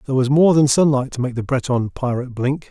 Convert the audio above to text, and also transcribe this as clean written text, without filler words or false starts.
There was more than sunlight to make the Breton pirate blink.